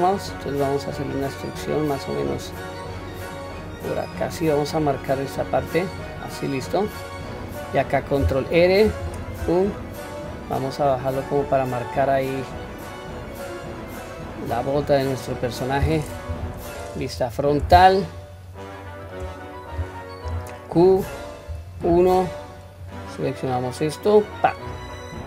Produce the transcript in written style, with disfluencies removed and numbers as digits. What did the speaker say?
Entonces vamos a hacer una extrusión más o menos por acá. Así vamos a marcar esta parte, así, listo. Y acá control R, vamos a bajarlo como para marcar ahí la bota de nuestro personaje. Vista frontal, Q1, seleccionamos esto, ¡pa!